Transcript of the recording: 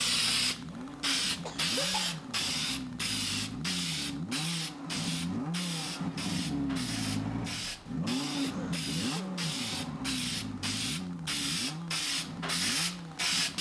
(no speech)